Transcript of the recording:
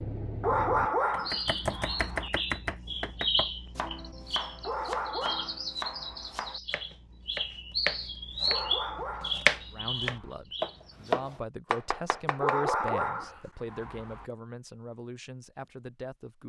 Drowned in blood, robbed by the grotesque and murderous bands that played their game of governments and revolutions after the death of